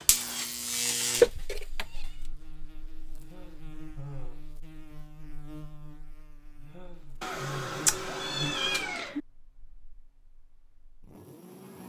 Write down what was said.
(no speech)